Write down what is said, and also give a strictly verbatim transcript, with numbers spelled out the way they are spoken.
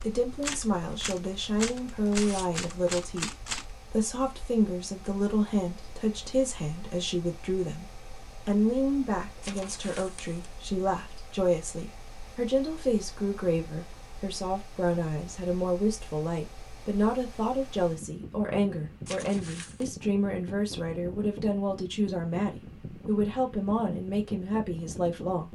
The dimpling smile showed the shining pearly line of little teeth. The soft fingers of the little hand touched his hand as she withdrew them, and leaning back against her oak tree, she laughed joyously. Her gentle face grew graver, her soft brown eyes had a more wistful light, but not a thought of jealousy, or anger, or envy. This dreamer and verse writer would have done well to choose our Mattie, who would help him on and make him happy his life long.